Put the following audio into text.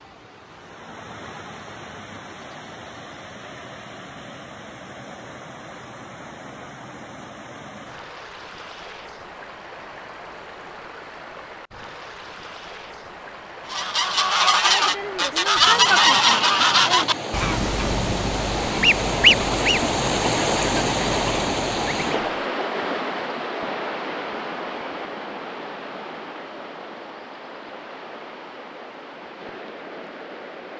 There is written in front of it now. Oh,